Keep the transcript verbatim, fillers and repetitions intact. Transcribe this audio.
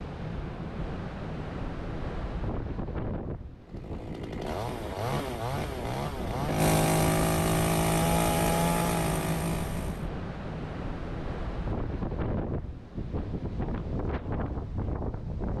(no speech)